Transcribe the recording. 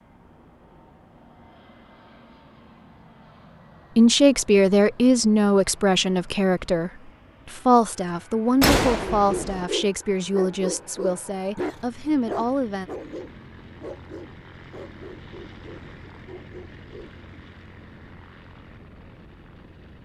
In Shakespeare, there is no expression of character. Falstaff, the wonderful Falstaff, Shakespeare's eulogists will say, of him at all events.